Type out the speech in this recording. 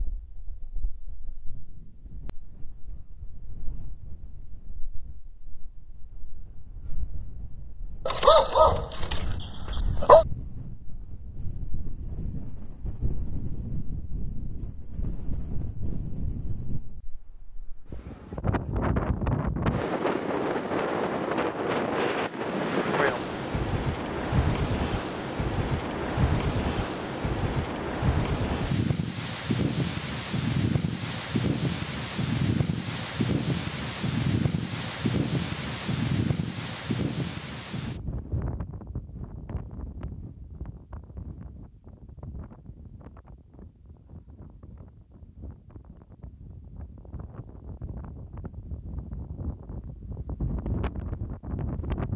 (no speech)